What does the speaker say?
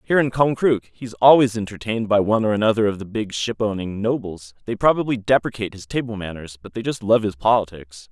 Here in Konkrook, he's always entertained by one or another of the big ship-owning nobles. They probably deprecate his table manners, but they just love his politics.